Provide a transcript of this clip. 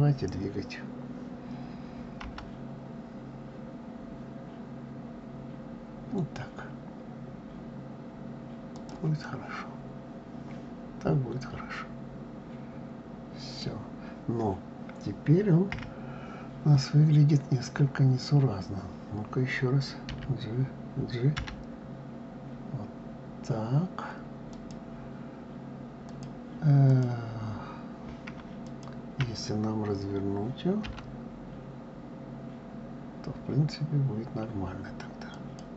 Давайте двигать. Вот так. Будет хорошо. Так будет хорошо. Все. Но теперь он у нас выглядит несколько несуразно. Ну-ка еще раз. G. Вот так. Если нам развернуть ее, то в принципе будет нормально тогда.